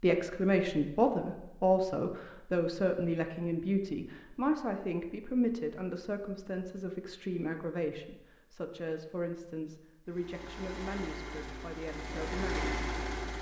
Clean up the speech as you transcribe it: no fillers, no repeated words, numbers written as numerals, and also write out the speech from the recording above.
The exclamation "bother" also, though certainly lacking in beauty, might, I think, be permitted under circumstances of extreme aggravation, such as, for instance, the rejection of a manuscript by the editor of a magazine.